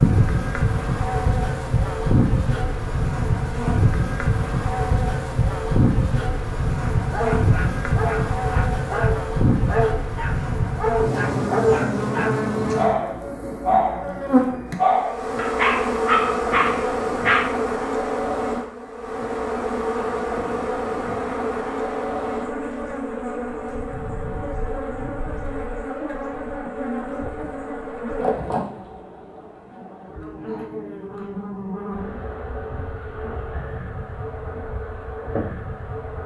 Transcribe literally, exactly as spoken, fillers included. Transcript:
(no speech)